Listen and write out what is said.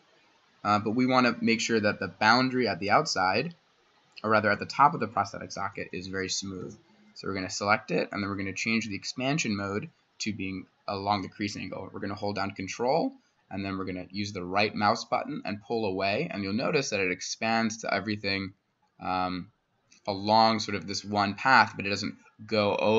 but we want to make sure that the boundary at the outside, or rather at the top of the prosthetic socket, is very smooth. So we're going to select it, and then we're going to change the expansion mode to being along the crease angle. We're going to hold down Control, and then we're going to use the right mouse button and pull away, and you'll notice that it expands to everything along sort of this one path, but it doesn't go over